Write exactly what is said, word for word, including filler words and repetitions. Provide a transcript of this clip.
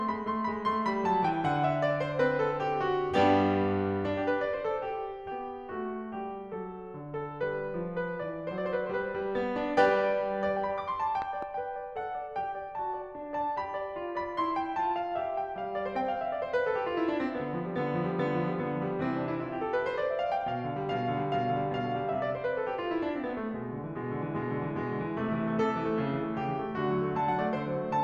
(no speech)